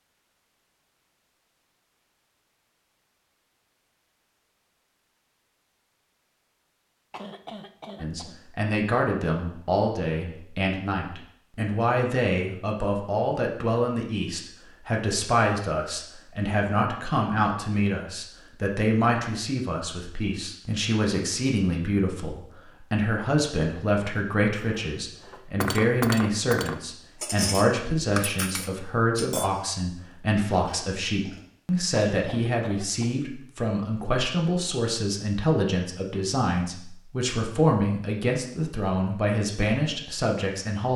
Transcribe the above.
And they guarded them all day and night. And why they, above all that dwell in the east, have despised us, and have not come out to meet us, that they might receive us with peace. And she was exceedingly beautiful, and her husband left her great riches, and very many servants, and large possessions of herds of oxen and flocks of sheep. He said that he had received from unquestionable sources intelligence of designs which were forming against the throne by his banished subjects and